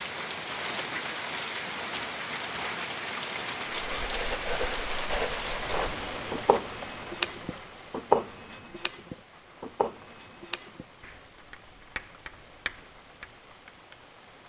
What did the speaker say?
(no speech)